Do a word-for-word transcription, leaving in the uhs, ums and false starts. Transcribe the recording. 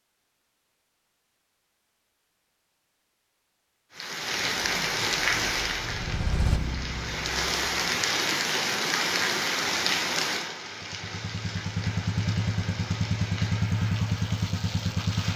(no speech)